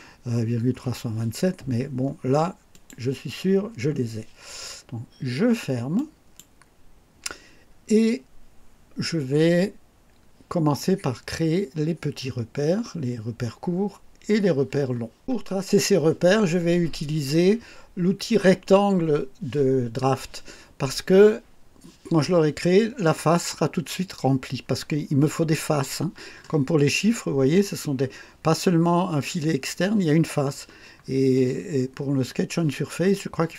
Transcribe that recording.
327, mais bon, là, je suis sûr, je les ai. Donc, je ferme et je vais commencer par créer les petits repères, les repères courts et les repères longs. Pour tracer ces repères, je vais utiliser l'outil rectangle de Draft parce que quand je l'aurai créé, la face sera tout de suite remplie parce qu'il me faut des faces. Hein. Comme pour les chiffres, vous voyez, ce sont pas seulement un filet externe, il y a une face. Et pour le Sketch on Surface, je crois qu'il